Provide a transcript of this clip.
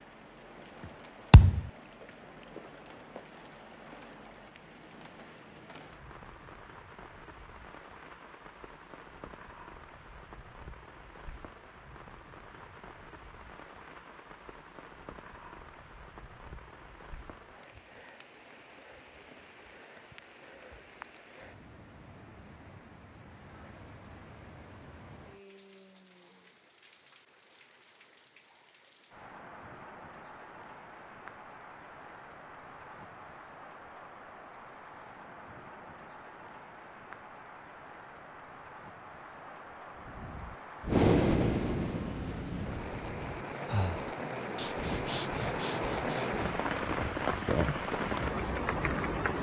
So